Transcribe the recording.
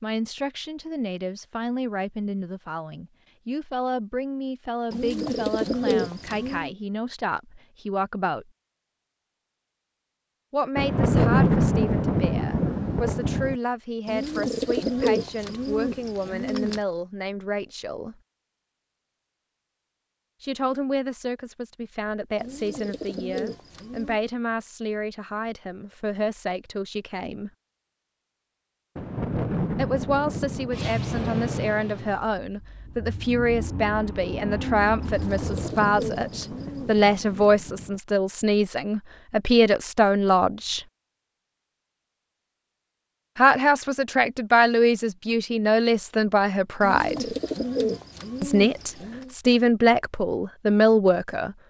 My instruction to the natives finally ripened into the following. You fella, bring me fella, big fella, clam, kai kai, he no stop, he walk about. What made this hard for Stephen to bear was the true love he had for a sweet, patient, working woman in the mill named Rachel. She told him where the circus was to be found at that season of the year, and bade him ask Sleary to hide him, for her sake, till she came. It was while Sissy was absent on this errand of her own that the furious Boundby and the triumphant Mrs. Sparsit, the latter voiceless and still sneezing, appeared at Stone Lodge. Harthouse was attracted by Louisa's beauty no less than by her pride. His net, Stephen Blackpool, the mill worker,